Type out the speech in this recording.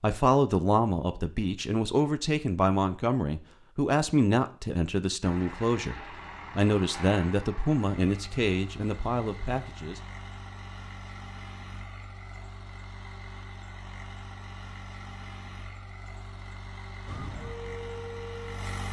I followed the llama up the beach and was overtaken by Montgomery, who asked me not to enter the stone enclosure. I noticed then that the puma in its cage and the pile of packages